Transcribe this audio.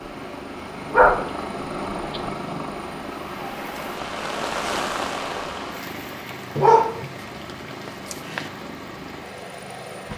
(no speech)